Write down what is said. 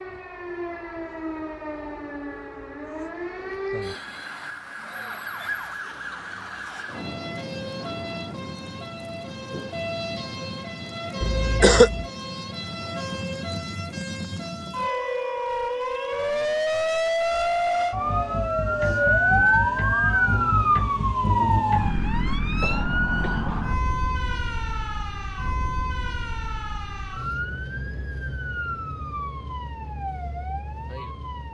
Tamam.